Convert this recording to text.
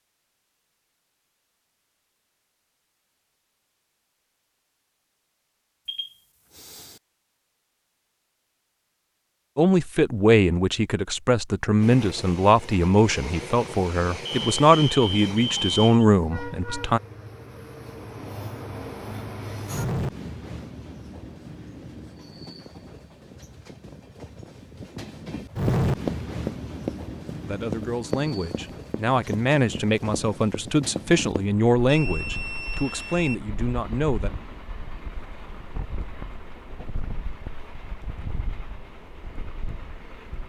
Only fit way in which he could express the tremendous and lofty emotion he felt for her. It was not until he had reached his own room and was time. That other girl's language. Now I can manage to make myself understood sufficiently in your language to explain that you do not know that.